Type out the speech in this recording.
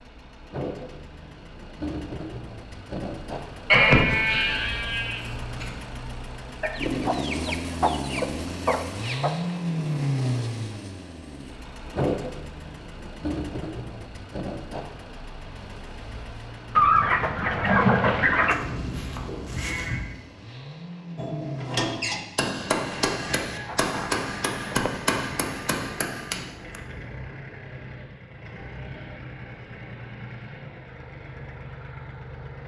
(no speech)